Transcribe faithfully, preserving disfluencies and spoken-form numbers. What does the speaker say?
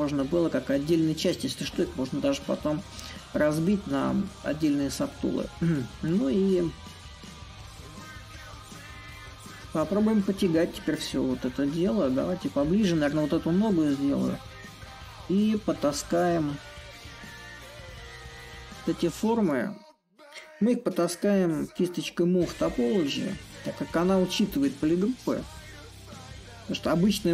можно было как отдельные части. Если что, их можно даже потом разбить на отдельные сабтулы. Ну и попробуем потягать теперь все вот это дело. Давайте поближе, наверное, вот эту ногу сделаю. И потаскаем эти формы. Мы их потаскаем кисточкой Move Topology, так как она учитывает полигруппы. Потому что обычная